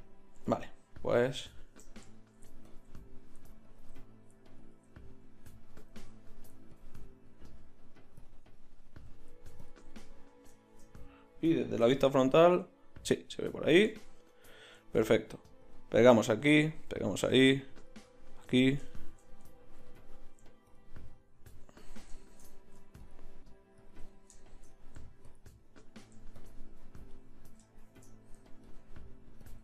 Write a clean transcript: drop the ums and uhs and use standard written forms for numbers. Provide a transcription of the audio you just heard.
Vale, pues... Y desde la vista frontal, sí, se ve por ahí. Perfecto. Pegamos aquí, pegamos ahí, aquí.